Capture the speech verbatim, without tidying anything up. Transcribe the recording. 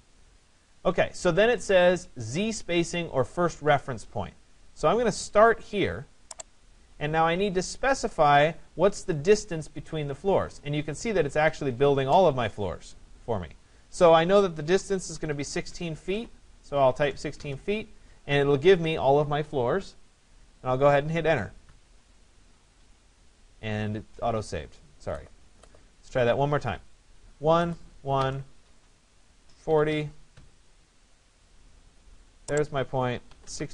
Okay, so then it says Z spacing or first reference point. So I'm going to start here, and now I need to specify what's the distance between the floors. And you can see that it's actually building all of my floors for me. So I know that the distance is going to be sixteen feet, so I'll type sixteen feet, and it'll give me all of my floors. And I'll go ahead and hit enter. And it auto-saved. Sorry. Let's try that one more time. one, one, forty. There's my point.